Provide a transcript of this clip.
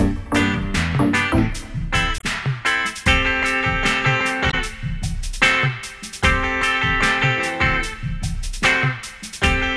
(no speech)